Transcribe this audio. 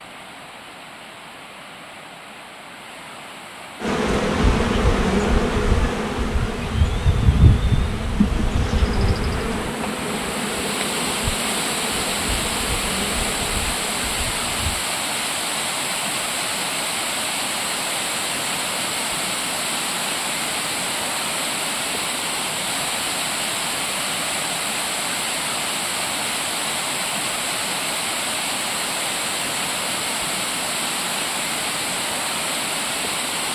(no speech)